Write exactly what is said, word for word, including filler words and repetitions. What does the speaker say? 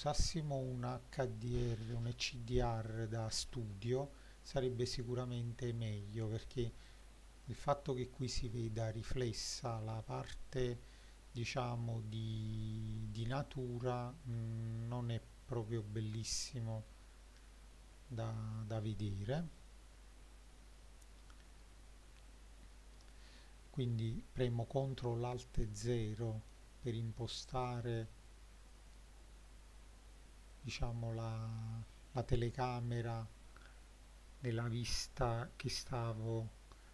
usassimo un H D R, un C D R da studio sarebbe sicuramente meglio, perché il fatto che qui si veda riflessa la parte, diciamo, di, di natura mh, non è proprio bellissimo da, da vedere. Quindi premo control alt zero per impostare, diciamo, la, la telecamera nella vista che stavo